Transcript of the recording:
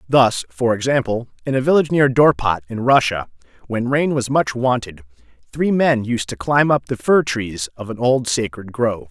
Thus, for example, in a village near Dorpat in Russia, when rain was much wanted, 3 men used to climb up the fir trees of an old sacred grove.